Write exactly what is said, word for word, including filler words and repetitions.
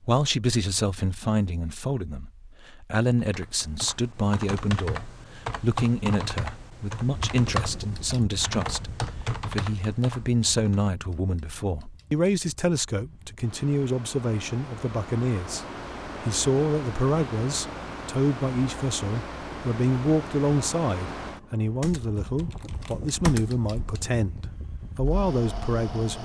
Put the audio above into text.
While she busied herself in finding and folding them, Alan Edrickson stood by the open door, looking in at her with much interest and some distrust, for he had never been so nigh to a woman before. He raised his telescope to continue his observation of the buccaneers. He saw that the piraguas, towed by each vessel, were being walked alongside, and he wondered a little what this manoeuvre might portend. A while those piraguas